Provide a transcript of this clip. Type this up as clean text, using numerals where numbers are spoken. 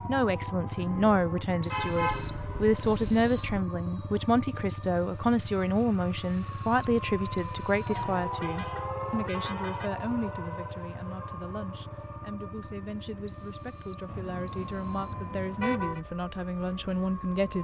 "No, Excellency, no," returned the steward, with a sort of nervous trembling, which Monte Cristo, a connoisseur in all emotions, rightly attributed to great disquietude. Negation to refer only to the victory and not to the lunch, M. de Beausset ventured with respectful jocularity to remark that there is no reason for not having lunch when one can get it.